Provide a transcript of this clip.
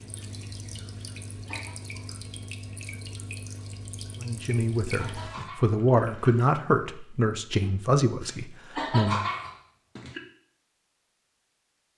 When Jimmy with her for the water could not hurt Nurse Jane Fuzzy Wuzzy, no matter